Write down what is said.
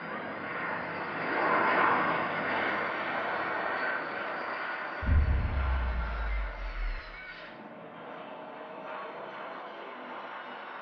(no speech)